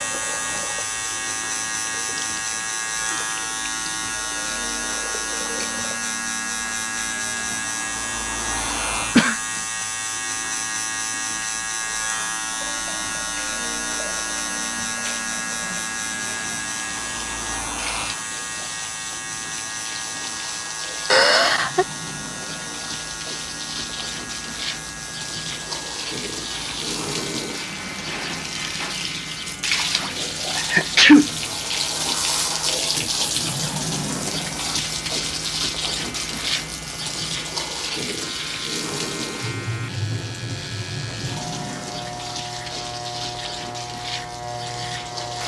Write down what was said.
(no speech)